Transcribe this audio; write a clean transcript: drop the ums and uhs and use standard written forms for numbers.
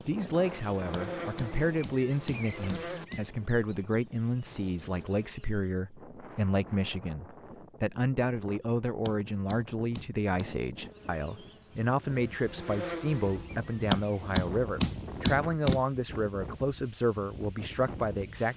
These lakes, however, are comparatively insignificant as compared with the great inland seas like Lake Superior and Lake Michigan, that undoubtedly owe their origin largely to the Ice Age, and often made trips by steamboat up and down the Ohio River. Traveling along this river, a close observer will be struck by the exact